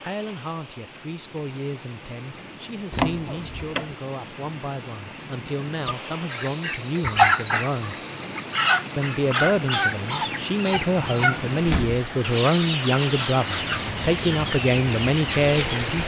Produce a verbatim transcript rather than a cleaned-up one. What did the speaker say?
Hale and hearty at threescore years and ten, she has seen these children grow up one by one, until now some have gone to new homes of their own. Than be a burden to them, she made her home for many years with her own younger brother, taking up again the many cares and